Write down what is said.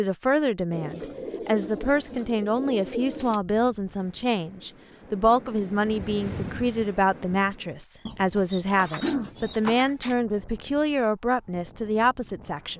a further demand, as the purse contained only a few small bills and some change, the bulk of his money being secreted about the mattress, as was his habit. But the man turned with peculiar abruptness to the opposite section.